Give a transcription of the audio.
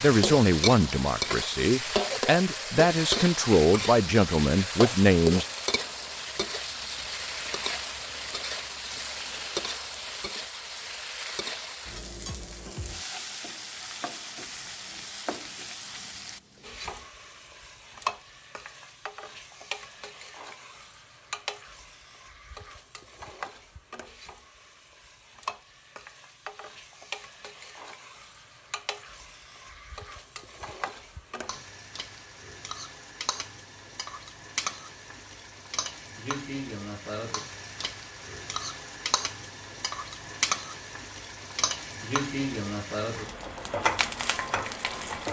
There is only one democracy, and that is controlled by gentlemen with names Io non apparato. Io non apparato.